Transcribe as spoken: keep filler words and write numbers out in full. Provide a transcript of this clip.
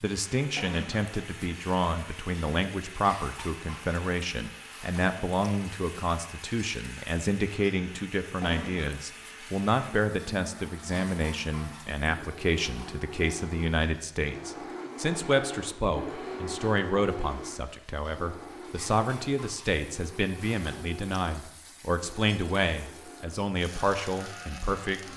The distinction attempted to be drawn between the language proper to a confederation and that belonging to a constitution as indicating two different ideas will not bear the test of examination and application to the case of the United States. Since Webster spoke and Story wrote upon the subject, however, the sovereignty of the states has been vehemently denied or explained away as only a partial, imperfect,